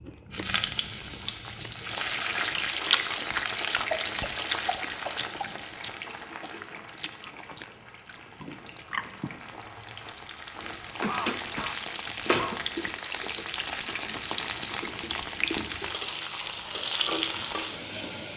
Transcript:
(no speech)